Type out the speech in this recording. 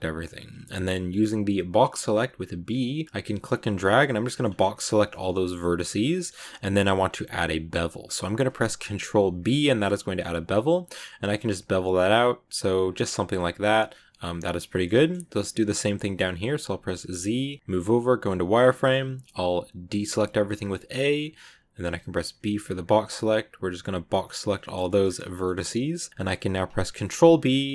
everything. And then using the box select with a B, I can click and drag, and I'm just going to box select all those vertices. And then I want to add a bevel. So I'm going to press Control B, and that is going to add a bevel. And I can just bevel that out. So just something like that. That is pretty good. Let's do the same thing down here. So I'll press Z, move over, go into wireframe. I'll deselect everything with A. And then I can press B for the box select. We're just going to box select all those vertices. And I can now press Control B.